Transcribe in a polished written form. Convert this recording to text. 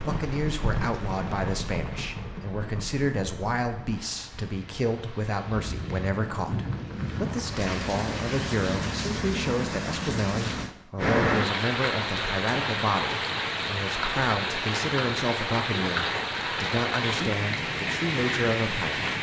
Buccaneers were outlawed by the Spanish and were considered as wild beasts to be killed without mercy whenever caught. But this downfall of a hero simply shows that Esquemeling, although he was a member of the piratical body and was proud to consider himself a buccaneer, did not understand the true nature of a pirate.